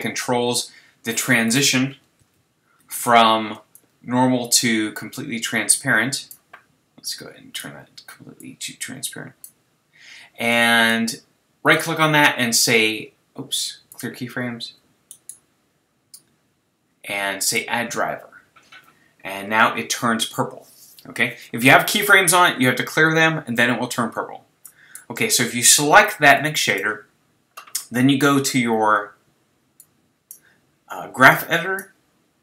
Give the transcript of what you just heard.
controls the transition from normal to completely transparent. Let's go ahead and turn that completely to transparent. And right-click on that and say, oops, clear keyframes, and say Add Driver. And now it turns purple. Okay? If you have keyframes on it, you have to clear them, and then it will turn purple. Okay, so if you select that mix shader, then you go to your graph editor,